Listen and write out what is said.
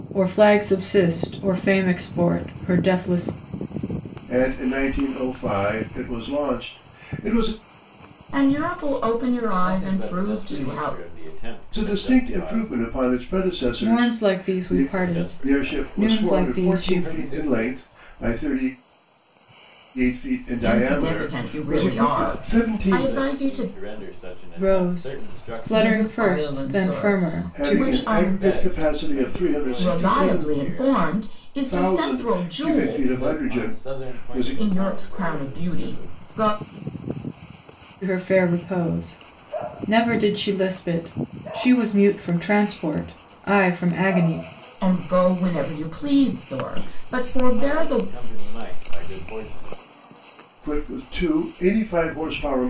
or flag subsist, or fame export, her deathless. And in 1905, it was launched. And Europe will open your eyes and prove to you how. It's a distinct improvement upon its predecessors. Morns like these we parted. The airship was 414 feet in length by 38 feet in diameter. Insignificant you really are. I advise you to rose, fluttering first, then firmer. Having an aggregate capacity of 367 reliably informed is the central jewel feet of hydrogen in Europe's crown of beauty. Her fair repose. Never did she lisp it. She was mute from transport, I from agony. And go whenever you please, sir, but forbear the... Equipped with two 85 horsepower